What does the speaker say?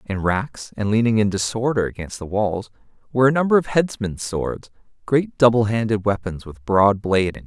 In racks and leaning in disorder against the walls were a number of headsman's swords, great double-handed weapons with broad blade and